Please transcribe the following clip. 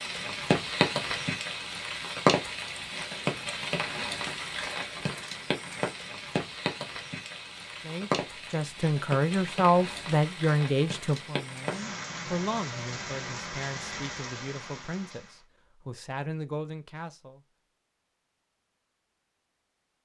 Just to encourage yourself that you're engaged to a poor man. For long he heard his parents speak of the beautiful princess who sat in the golden castle